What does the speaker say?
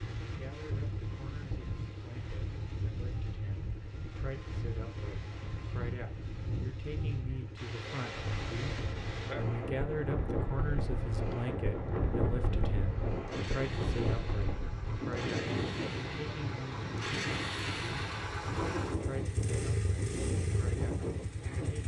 gathered up the corners of his blanket and lifted him. He tried to sit upright. He cried out, "You're taking me to the front, aren't you?" He gathered up the corners of his blanket and lifted him. He tried to sit upright. He cried out, "You're taking me to the front." He tried to sit upright. He cried out,